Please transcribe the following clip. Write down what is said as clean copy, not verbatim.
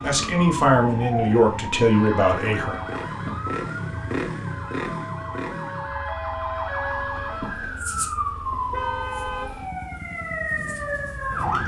Ask any fireman in New York to tell you about Ahern.